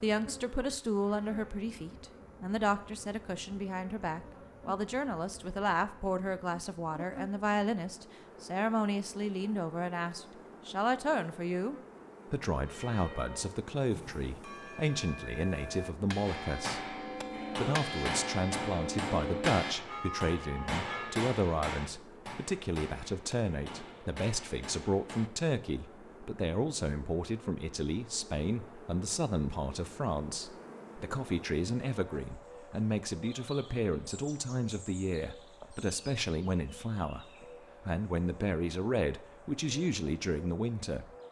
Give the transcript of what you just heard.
The youngster put a stool under her pretty feet, and the doctor set a cushion behind her back, while the journalist, with a laugh, poured her a glass of water, and the violinist ceremoniously leaned over and asked, "Shall I turn for you?" The dried flower buds of the clove tree, anciently a native of the Moluccas, but afterwards transplanted by the Dutch, who traded in them, to other islands, particularly that of Ternate. The best figs are brought from Turkey, but they are also imported from Italy, Spain, and the southern part of France. The coffee tree is an evergreen, and makes a beautiful appearance at all times of the year, but especially when in flower, and when the berries are red, which is usually during the winter.